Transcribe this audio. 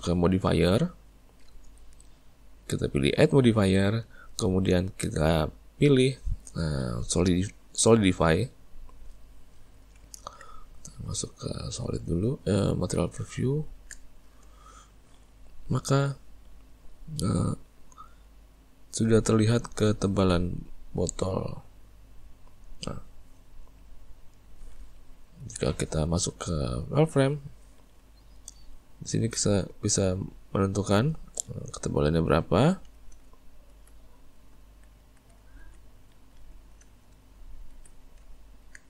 ke modifier, kita pilih add modifier, kemudian kita pilih solidify, kita masuk ke solid dulu, material preview, maka sudah terlihat ketebalan botol. Jika kita masuk ke wireframe, di sini kita bisa menentukan ketebalannya berapa.